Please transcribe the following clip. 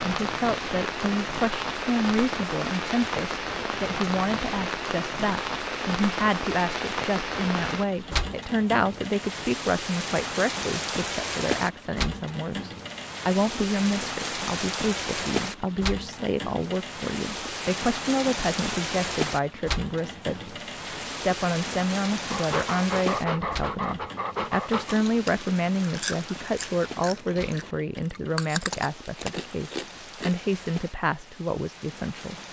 and he felt that it was perfectly unreasonable and senseless that he wanted to ask just that, and he had to ask it just in that way. It turned out that they could speak Russian quite correctly, except for their accent in some words. "I won't be your mistress, I'll be faithful to you, I'll be your slave, I'll work for you." A questionable peasant suggested by Trismegistus, Stepan and Semyon, together Andrei and Katerina. After sternly reprimanding Mishra, he cut short all further inquiry into the romantic aspect of the case, and hastened to pass to what was essential.